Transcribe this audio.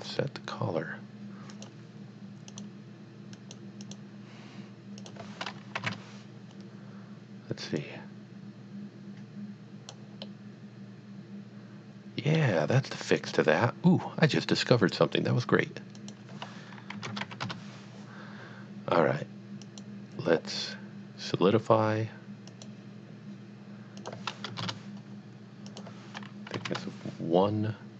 set the color. Let's see. Yeah, that's the fix to that. Ooh, I just discovered something. That was great. All right. Let's solidify. Thickness of 1.